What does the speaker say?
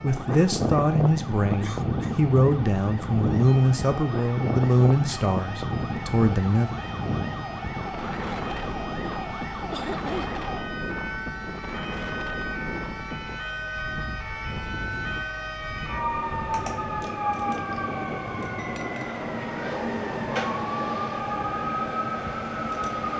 With this thought in his brain, he rode down from the luminous upper world of the moon and stars toward the middle.